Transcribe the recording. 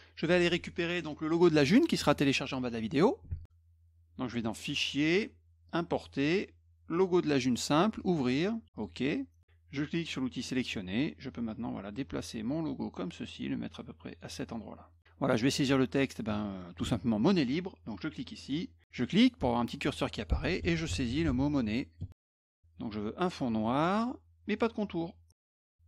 Je vais aller récupérer donc le logo de la June qui sera téléchargé en bas de la vidéo. Donc je vais dans Fichier, Importer, logo de la June simple, Ouvrir, OK. Je clique sur l'outil sélectionné. Je peux maintenant voilà, déplacer mon logo comme ceci, le mettre à peu près à cet endroit-là. Voilà, je vais saisir le texte, tout simplement monnaie libre. Donc je clique ici, je clique pour avoir un petit curseur qui apparaît et je saisis le mot monnaie. Donc je veux un fond noir, mais pas de contour.